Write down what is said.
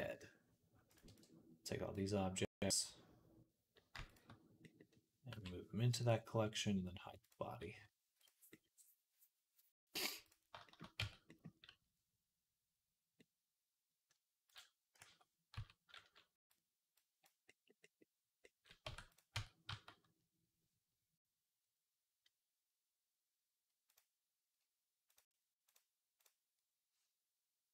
head. Take all these objects and move them into that collection and then hide the body.